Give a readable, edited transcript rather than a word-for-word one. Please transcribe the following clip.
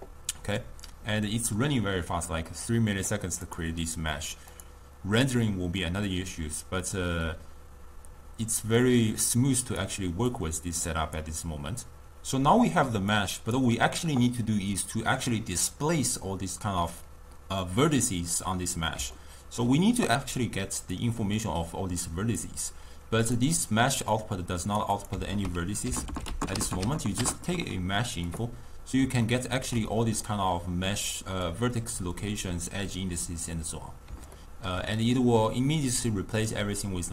Okay, and it's running very fast, like 3 milliseconds to create this mesh. Rendering will be another issue, but it's very smooth to actually work with this setup at this moment. So now we have the mesh, but what we actually need to do is to actually displace all these kind of vertices on this mesh. So we need to actually get the information of all these vertices, but this mesh output does not output any vertices at this moment. You just take a mesh info, so you can get actually all these kind of mesh vertex locations, edge indices, and so on. And it will immediately replace everything with